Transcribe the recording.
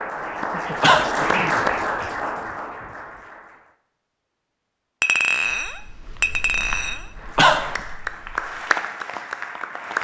(no speech)